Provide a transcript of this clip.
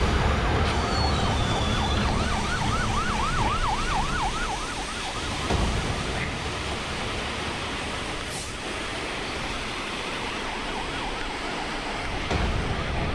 (no speech)